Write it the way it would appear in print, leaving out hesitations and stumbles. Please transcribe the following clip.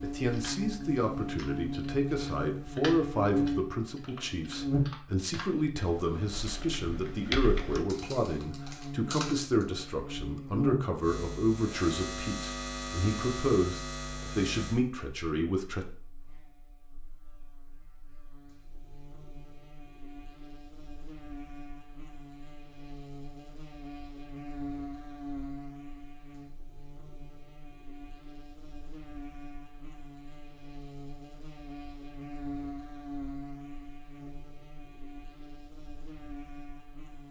Etienne seized the opportunity to take aside 4 or 5 of the principal chiefs and secretly tell them his suspicion that the Iroquois were plotting to compass their destruction under cover of overtures of peace, and he proposed they should meet treachery with treachery.